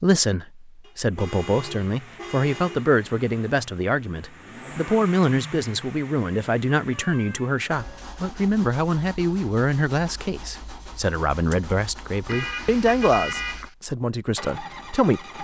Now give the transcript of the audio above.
"Listen," said Popopo, sternly, for he felt the birds were getting the best of the argument. "The poor milliner's business will be ruined if I do not return you to her shop." "But remember how unhappy we were in her glass case," said a robin redbreast, gravely. "King Dangloss," said Monte Cristo, "tell me,